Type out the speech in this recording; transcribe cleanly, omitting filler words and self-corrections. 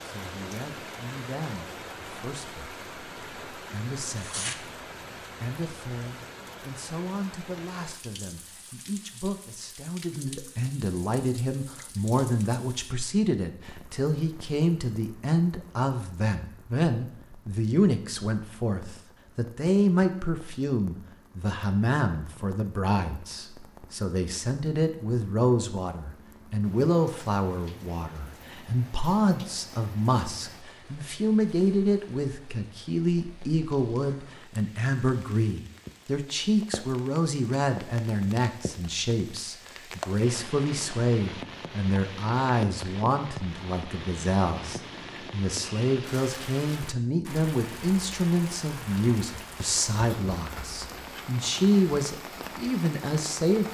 So we read and ran the first book, and the second, and the third, and so on to the last of them. And each book astounded and delighted him more than that which preceded it, till he came to the end of them. Then the eunuchs went forth, that they might perfume the hammam for the brides. So they scented it with rose water, and willow flower water, and pods of musk, and fumigated it with kakili, eaglewood, and ambergris. Their cheeks were rosy red, and their necks and shapes gracefully swayed, and their eyes wantoned like the gazelle's. And the slave girls came to meet them with instruments of music, side locks, and she was even as safe